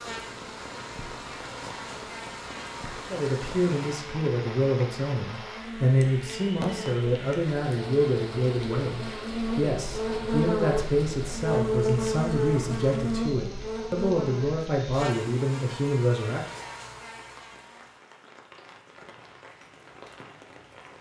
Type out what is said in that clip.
It appeared in this sphere by the will of its own, and it would seem also that other matter yielded way. Yes, even that space itself was in some degree subjected to it, capable of the glorified body of even a human resurrection.